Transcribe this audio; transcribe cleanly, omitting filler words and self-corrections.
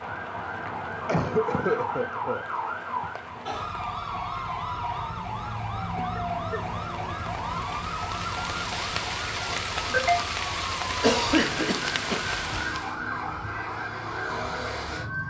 (no speech)